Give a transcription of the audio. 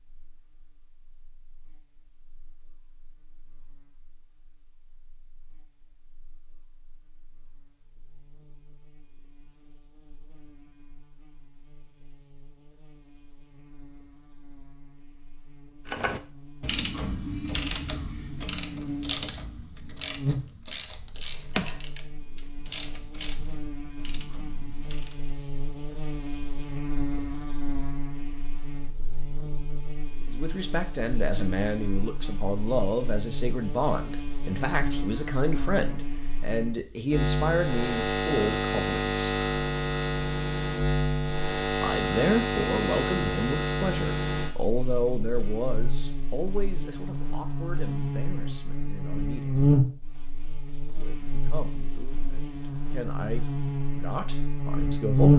With respect and as a man who looks upon love as a sacred bond. In fact, he was a kind friend, and he inspired me with full confidence. I therefore welcomed him with pleasure, although there was always a sort of awkward embarrassment in our meeting. Where did you come, you? And can I not find Scoville?